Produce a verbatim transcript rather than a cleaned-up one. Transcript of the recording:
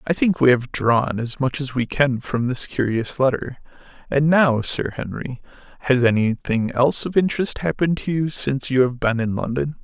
I think we have drawn as much as we can from this curious letter. And now, Sir Henry, has anything else of interest happened to you since you have been in London?